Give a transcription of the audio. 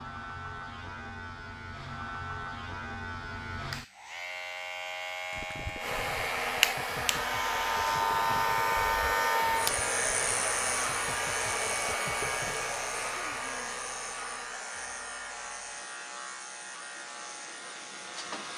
(no speech)